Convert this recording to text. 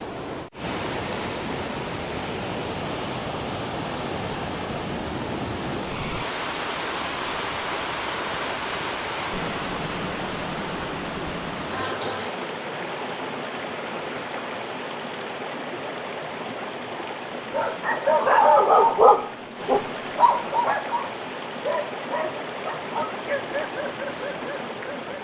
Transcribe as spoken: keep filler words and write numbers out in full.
(no speech)